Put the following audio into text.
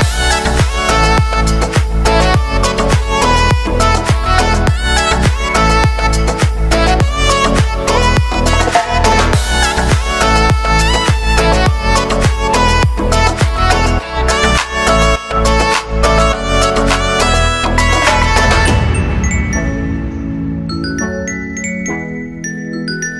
(no speech)